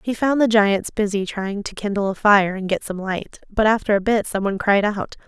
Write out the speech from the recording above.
He found the giants busy trying to kindle a fire and get some light, but after a bit someone cried out,